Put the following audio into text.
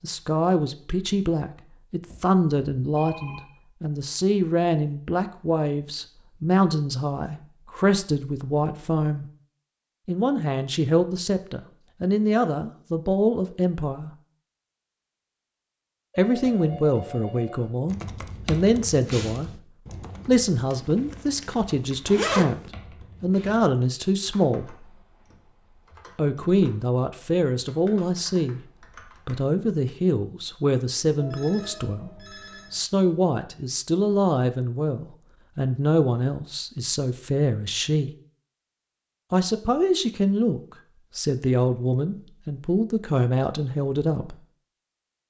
The sky was pitchy black, it thundered and lightened, and the sea ran in black waves, mountains high, crested with white foam. In one hand she held the sceptre, and in the other the ball of empire. Everything went well for a week or more, and then said the wife, "Listen, husband, this cottage is too cramped, and the garden is too small. O Queen, thou art fairest of all I see, but over the hills where the 7 dwarfs dwell, Snow White is still alive and well, and no one else is so fair as she." "I suppose you can look," said the old woman, and pulled the comb out and held it up.